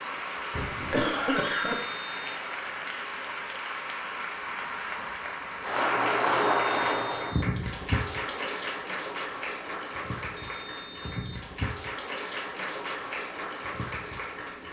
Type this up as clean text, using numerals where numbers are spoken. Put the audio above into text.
(no speech)